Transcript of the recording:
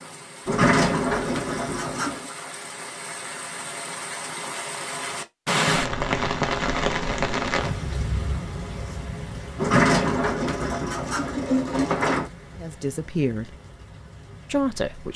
Has disappeared. Charter, which